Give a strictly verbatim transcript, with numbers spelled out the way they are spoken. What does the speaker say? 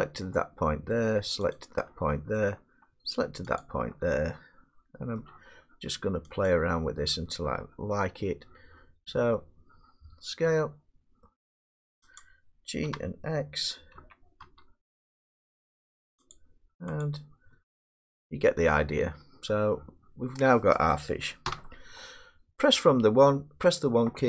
selected that point there, selected that point there, selected that point there, and I'm just going to play around with this until I like it. So scale G and X, and you get the idea. So we've now got our fish. Press from the one, press the one key.